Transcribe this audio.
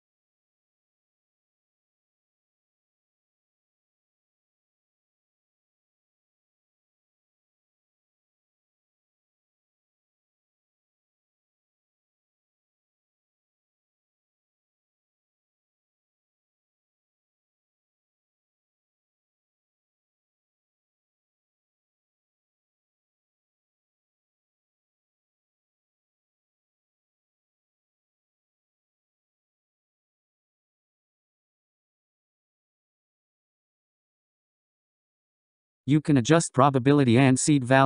You can adjust probability and seed value.